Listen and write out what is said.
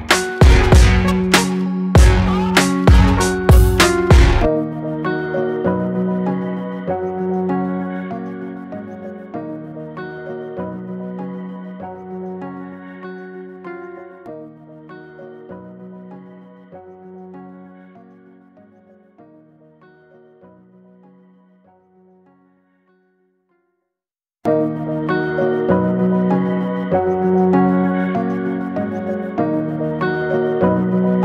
(no speech)